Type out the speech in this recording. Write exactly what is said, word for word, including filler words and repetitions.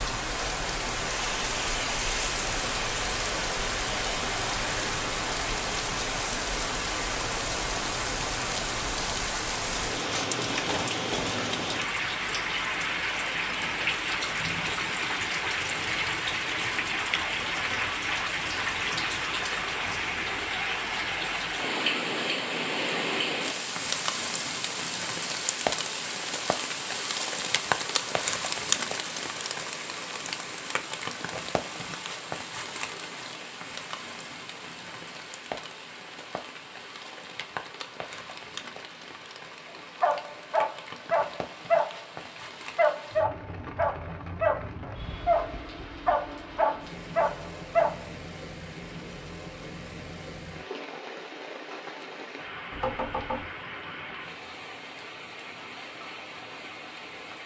(no speech)